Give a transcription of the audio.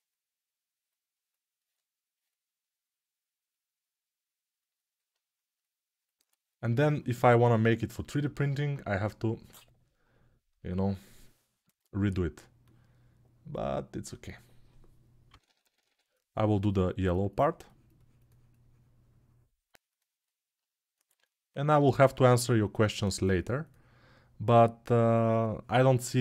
And then if I want to make it for 3D printing, I have to, you know, redo it. But it's okay. I will do the yellow part. And I will have to answer your questions later. But I don't see